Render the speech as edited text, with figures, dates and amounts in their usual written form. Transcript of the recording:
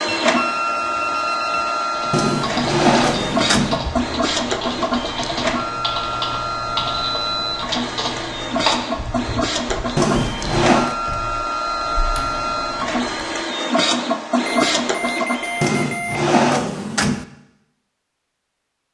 (no speech)